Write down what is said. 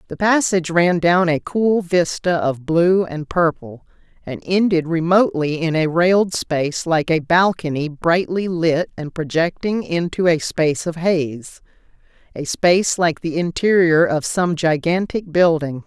The passage ran down a cool vista of blue and purple and ended remotely in a railed space like a balcony brightly lit and projecting into a space of haze, a space like the interior of some gigantic building.